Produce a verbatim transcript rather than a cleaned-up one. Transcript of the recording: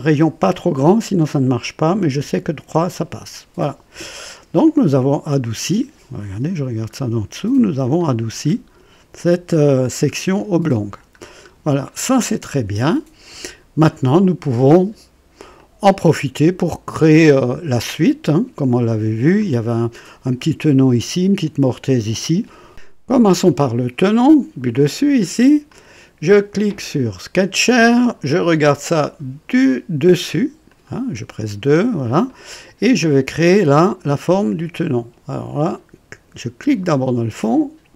Rayon pas trop grand, sinon ça ne marche pas, mais je sais que trois, ça passe. Voilà. Donc nous avons adouci, regardez, je regarde ça d'en dessous, nous avons adouci cette euh, section oblongue. Voilà, ça c'est très bien. Maintenant, nous pouvons en profiter pour créer euh, la suite. Hein. Comme on l'avait vu, il y avait un, un petit tenon ici, une petite mortaise ici. Commençons par le tenon, du dessus ici. Je clique sur Sketcher, je regarde ça du dessus, hein, je presse deux, voilà, et je vais créer là la forme du tenon. Alors là, je clique d'abord dans le fond,